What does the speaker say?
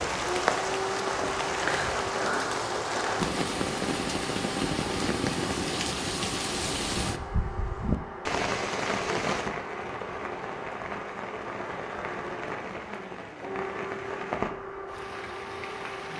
(no speech)